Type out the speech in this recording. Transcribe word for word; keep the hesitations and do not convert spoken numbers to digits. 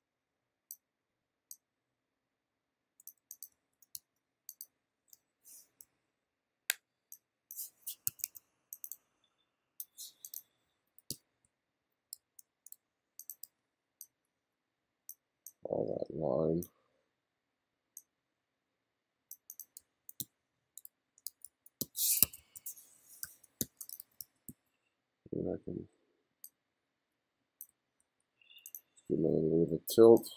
All that line. And I can give it a little bit of tilt.